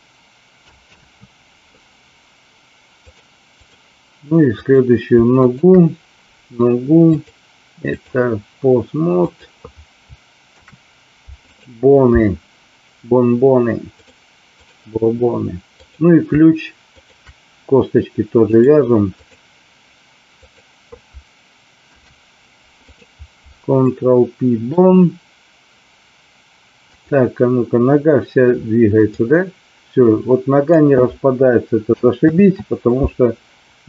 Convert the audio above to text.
Ну и следующую ногу это постмод бонбоны. Ну и ключ, косточки тоже вяжем. Ctrl-P бон. Так, а ну-ка, нога вся двигается, да? Все, вот нога не распадается, это зашибись, потому что